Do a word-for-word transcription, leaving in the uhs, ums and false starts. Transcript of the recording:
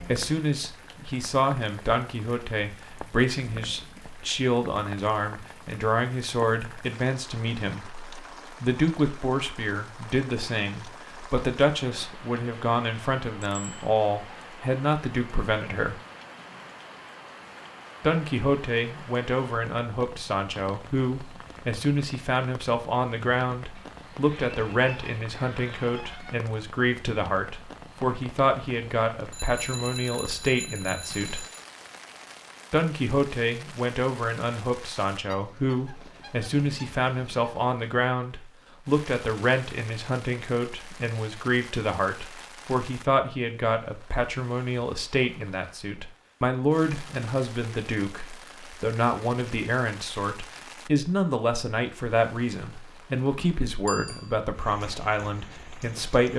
As soon as he saw him, Don Quixote, bracing his shield on his arm and drawing his sword, advanced to meet him. The Duke with boar spear did the same, but the Duchess would have gone in front of them all had not the Duke prevented her. Don Quixote went over and unhooked Sancho, who, as soon as he found himself on the ground, looked at the rent in his hunting coat and was grieved to the heart, for he thought he had got a patrimonial estate in that suit. Don Quixote went over and unhooked Sancho, who, as soon as he found himself on the ground, looked at the rent in his hunting coat and was grieved to the heart, for he thought he had got a patrimonial estate in that suit. My lord and husband the Duke, though not one of the errant sort, is none the less a knight for that reason, and will keep his word about the promised island in spite